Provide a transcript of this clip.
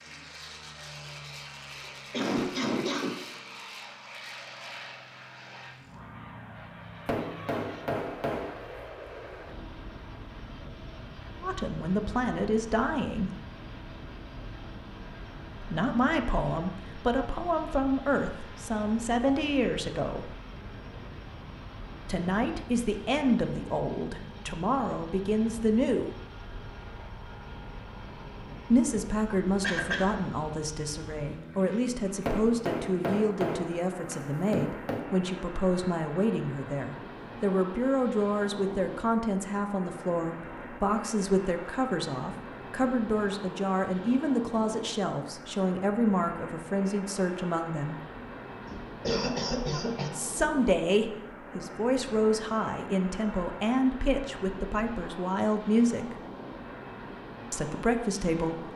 Autumn when the planet is dying. Not my poem, but a poem from Earth some 70 years ago. Tonight is the end of the old. Tomorrow begins the new. Mrs. Packard must have forgotten all this disarray, or at least had supposed it to have yielded to the efforts of the maid when she proposed my awaiting her there. There were bureau drawers with their contents half on the floor, boxes with their covers off, cupboard doors ajar, and even the closet shelves showing every mark of a frenzied search among them. Someday, his voice rose high in tempo and pitch with the piper's wild music. At the breakfast table,